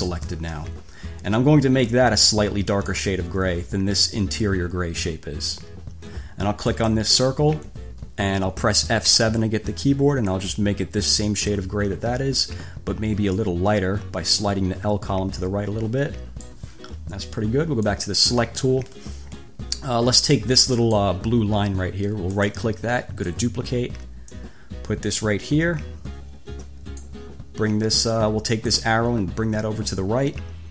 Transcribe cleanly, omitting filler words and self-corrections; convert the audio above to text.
selected now. And I'm going to make that a slightly darker shade of gray than this interior gray shape is. And I'll click on this circle, and I'll press F7 to get the keyboard, and I'll just make it this same shade of gray that is, but maybe a little lighter by sliding the L column to the right a little bit. That's pretty good. We'll go back to the select tool. Let's take this little blue line right here. We'll right click that, go to duplicate, put this right here. Bring this, we'll take this arrow and bring that over to the right.